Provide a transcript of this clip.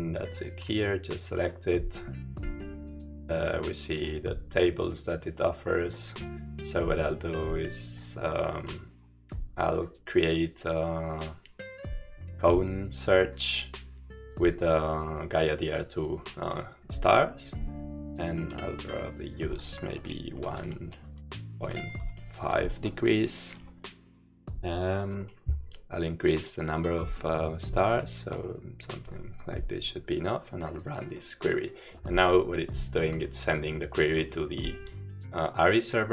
That's it here, just select it. We see the tables that it offers. So what I'll do is I'll create a cone search with Gaia DR2 stars, and I'll probably use maybe 1.5 degrees. I'll increase the number of stars, so something like this should be enough, and I'll run this query. And now what it's doing, it's sending the query to the ARI server.